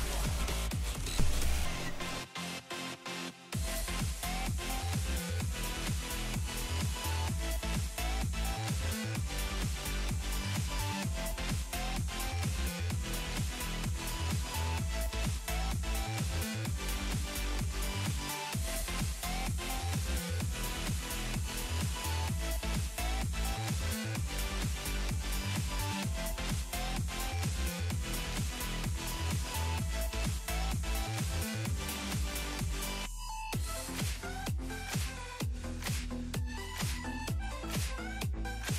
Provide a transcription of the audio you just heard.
(no speech)